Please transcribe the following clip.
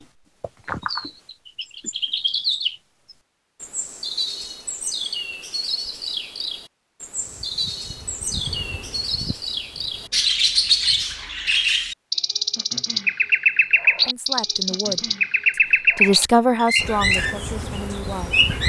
And slept in the wood to discover how strong the treacherous enemy was.